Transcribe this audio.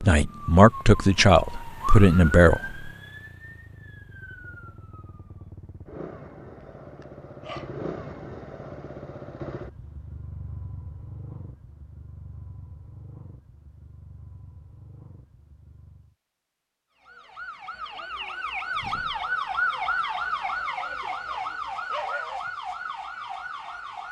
night, Mark took the child, put it in a barrel.